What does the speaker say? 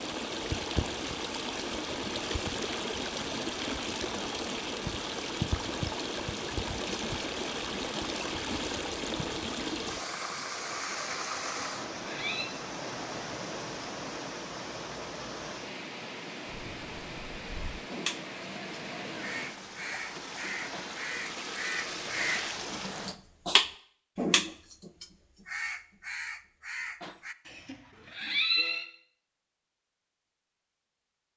(no speech)